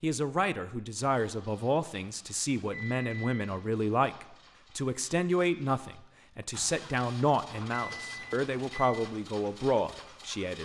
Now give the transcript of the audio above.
He is a writer who desires above all things to see what men and women are really like, to extenuate nothing, and to set down naught in malice. They will probably go abroad, she added